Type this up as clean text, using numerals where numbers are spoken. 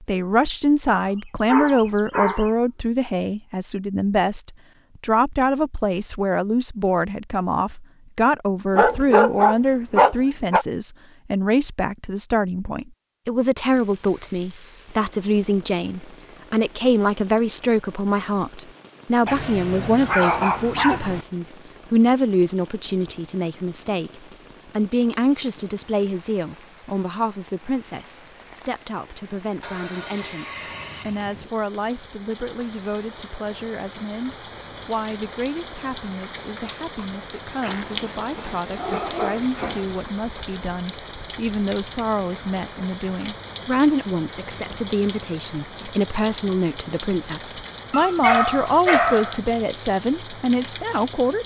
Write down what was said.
They rushed inside, clambered over or burrowed through the hay, as suited them best, dropped out of a place where a loose board had come off, got over, through, or under the 3 fences, and raced back to the starting point. It was a terrible thought to me, that of losing Jane, and it came like a very stroke upon my heart. Now Buckingham was one of those unfortunate persons who never lose an opportunity to make a mistake, and being anxious to display his zeal on behalf of the princess, stepped up to prevent Brandon's entrance. And as for a life deliberately devoted to pleasure as an end, why, the greatest happiness is the happiness that comes as a byproduct of striving to do what must be done, even though sorrow is met in the doing. Brandon at once accepted the invitation in a personal note to the princess. My monitor always goes to bed at 7, and it's now 7:45.